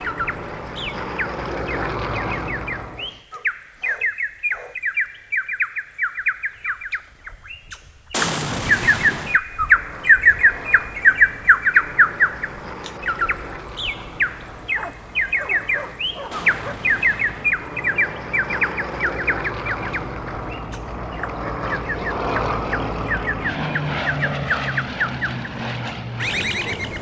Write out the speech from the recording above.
(no speech)